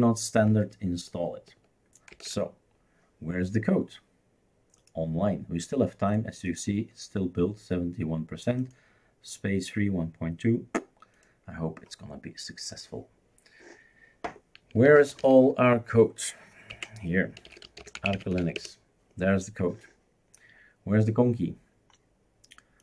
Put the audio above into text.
not standard install it. So where's the code? Online. We still have time. As you see, it's still built 71%. Space free 1.2. I hope it's gonna be successful. Where is all our code? Here, Arch Linux. There's the code. Where's the COM key?